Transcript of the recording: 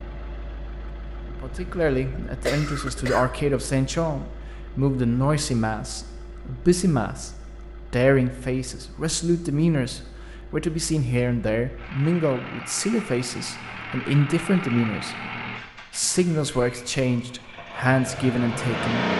Particularly at the entrances to the Arcade of St. John, moved the noisy mass, a busy mass. Daring faces, resolute demeanors were to be seen here and there, mingled with silly faces and indifferent demeanors. Signals were exchanged, hands given and taken.